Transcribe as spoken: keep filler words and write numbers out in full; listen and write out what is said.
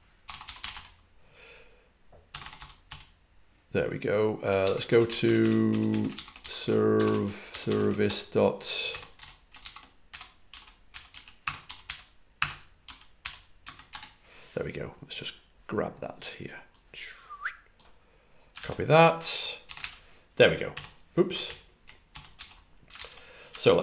There we go. Uh, let's go to serve service dot there we go. Let's just grab that here. Copy that. There we go. Oops.